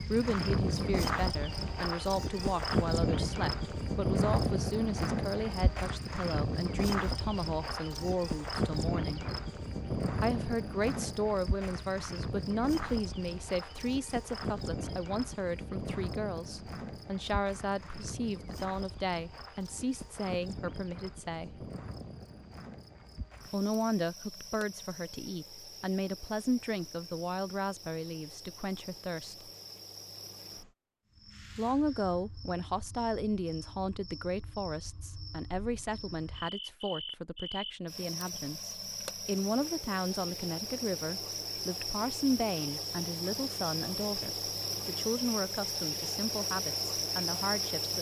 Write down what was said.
Reuben hid his fears better, and resolved to watch while others slept, but was off as soon as his curly head touched the pillow, and dreamed of tomahawks and war whoops till morning. I have heard great store of women's verses, but none pleased me save 3 sets of couplets I once heard from 3 girls. And Shahrazad perceived the dawn of day, and ceased saying her permitted say. Onawandah cooked birds for her to eat, and made a pleasant drink of the wild raspberry leaves to quench her thirst. Long ago, when hostile Indians haunted the great forests, and every settlement had its fort for the protection of the inhabitants, in one of the towns on the Connecticut River lived Parson Bain and his little son and daughter. The children were accustomed to simple habits and the hardships that